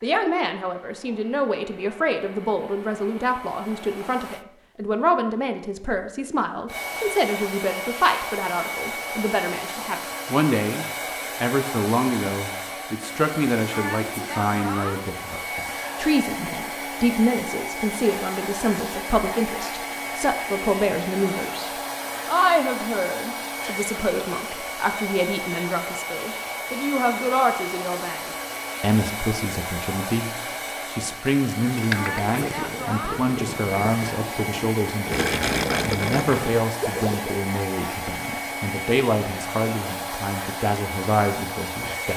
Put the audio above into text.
The young man, however, seemed in no way to be afraid of the bold and resolute outlaw who stood in front of him, and when Robin demanded his purse, he smiled, and said it would be better to fight for that article, and the better man should have it. One day, ever so long ago, it struck me that I should like to try and write a book about that. Treason, deep menaces concealed under the semblance of public interest. Such were Colbert's maneuvers. I have heard, said the supposed monk, after he had eaten and drunk his fill, that you have good archers in your band. Emma's pussy, said Trinity. She springs nimbly on the bank and plunges her arms up to the shoulders into it, and never fails to bring to a merry band, and the daylight has hardly had time to dazzle his eyes before she is dead.